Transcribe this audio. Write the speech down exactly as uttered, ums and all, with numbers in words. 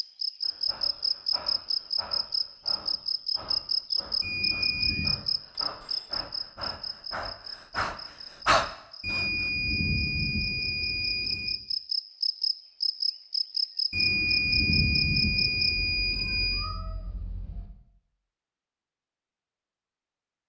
(no speech)